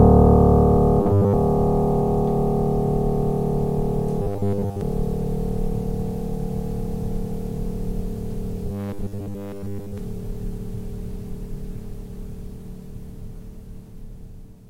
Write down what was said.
(no speech)